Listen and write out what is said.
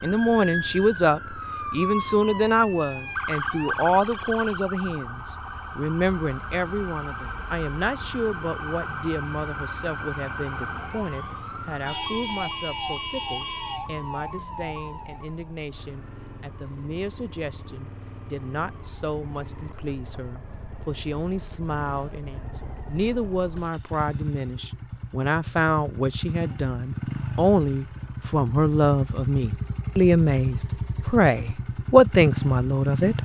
In the morning she was up even sooner than I was, and through all the corners of the hens, remembering every one of them. I am not sure but what dear mother herself would have been disappointed had I proved myself so fickle, and my disdain and indignation at the mere suggestion did not so much displease her, for she only smiled and answered. Neither was my pride diminished when I found what she had done, only from her love of me. Amazed. Pray, what thinks my lord of it?